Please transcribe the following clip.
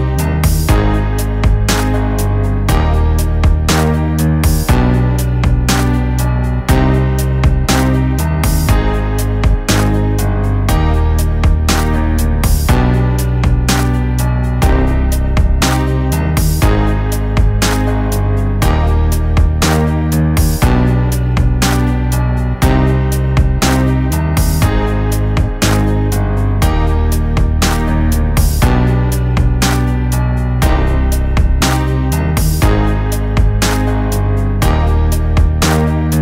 (no speech)